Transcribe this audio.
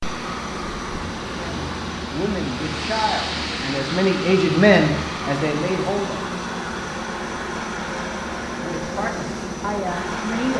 women with child, and as many aged men as they laid hold of. Hiya.